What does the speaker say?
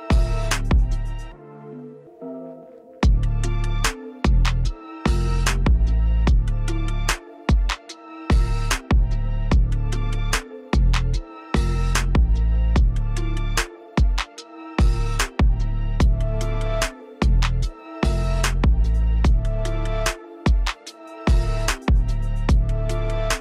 (no speech)